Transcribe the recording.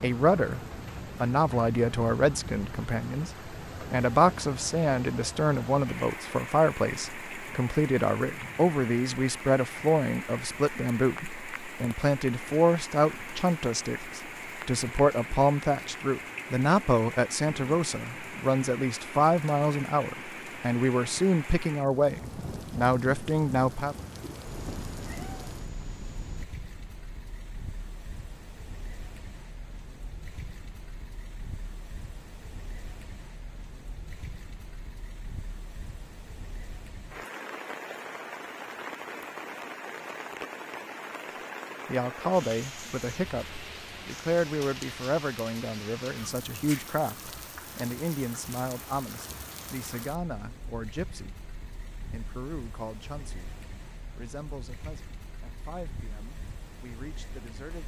a rudder, a novel idea to our red-skinned companions, and a box of sand in the stern of one of the boats for a fireplace completed our rig. Over these we spread a flooring of split bamboo, and planted 4 stout chanta sticks to support a palm-thatched roof. The Napo at Santa Rosa runs at least 5 miles an hour, and we were soon picking our way, now drifting, now paddling. The alcalde, with a hiccup, declared we would be forever going down the river in such a huge craft, and the Indians smiled ominously. The Cigana, or gypsy, in Peru called Chansu, resembles a peasant. At 5 p.m., we reached the deserted